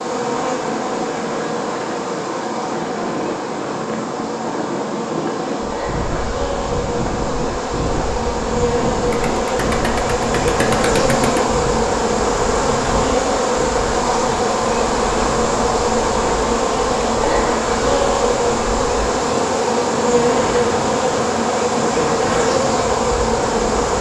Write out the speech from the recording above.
(no speech)